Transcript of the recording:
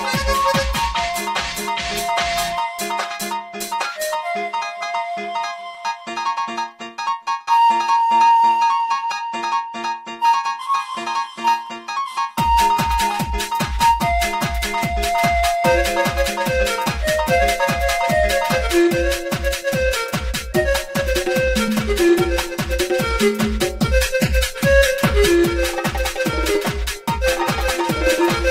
(no speech)